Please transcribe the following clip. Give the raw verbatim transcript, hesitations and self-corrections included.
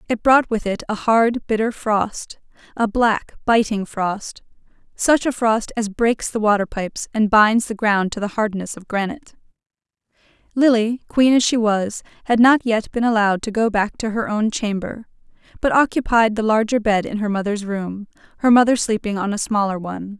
It brought with it a hard, bitter frost, a black, biting frost, such a frost as breaks the water pipes and binds the ground to the hardness of granite. Lily, queen as she was, had not yet been allowed to go back to her own chamber, but occupied the larger bed in her mother's room, her mother sleeping on a smaller one.